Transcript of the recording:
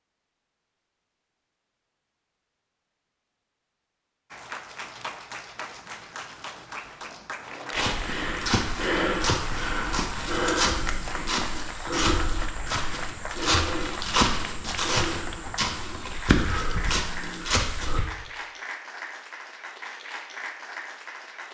(no speech)